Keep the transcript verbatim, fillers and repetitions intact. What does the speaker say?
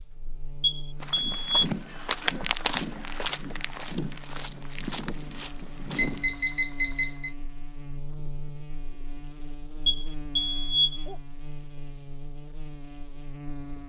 (no speech)